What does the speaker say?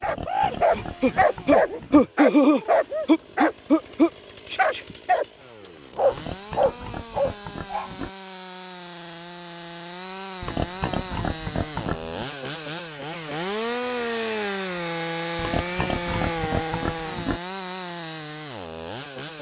(no speech)